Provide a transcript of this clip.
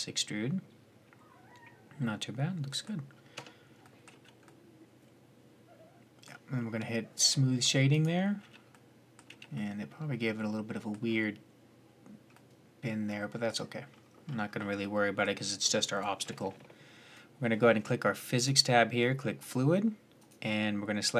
extrude. Not too bad, looks good. Yeah, and we're going to hit smooth shading there. And it probably gave it a little bit of a weird bin there, but that's okay. I'm not going to really worry about it because it's just our obstacle. We're going to go ahead and click our physics tab here, click fluid, and we're going to select